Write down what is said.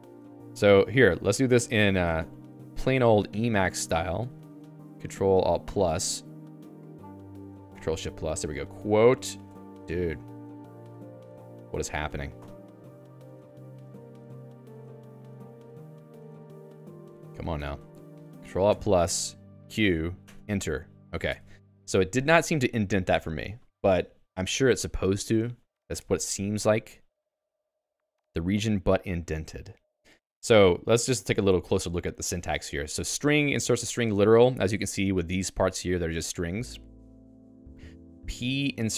So here, let's do this in plain old Emacs style. Control Alt plus. Control Shift plus. There we go. Quote. Dude. What is happening? Come on now. Control Alt plus. Q. Enter. Okay. So it did not seem to indent that for me, but I'm sure it's supposed to. That's what it seems like. The region but indented. So let's just take a little closer look at the syntax here. So string inserts a string literal, as you can see with these parts here that are just strings. P inserts